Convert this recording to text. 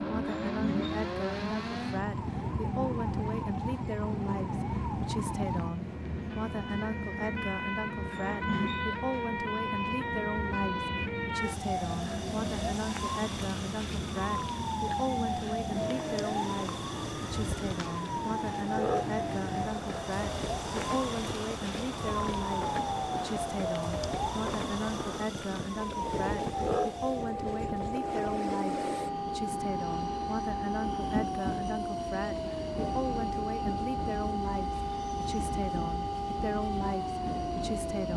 Mother along with Edgar and Uncle Fred. They all went away and lived their own lives, but she stayed on. Mother and Uncle Edgar and Uncle Fred. They all went away and lived their own lives, but she stayed on. Mother and Uncle Edgar and Uncle Fred. They all went away and lived their own lives, but she stayed on. Mother and Uncle Edgar and Uncle Fred. They all went away and lived their own lives, but she stayed on. Mother and Uncle Edgar and Uncle Fred. They all went away and lived their own lives, but she stayed on. Mother and Uncle Edgar and Uncle Fred. They all went away and lived their own lives, but she stayed on. Their own lives, but she stayed on.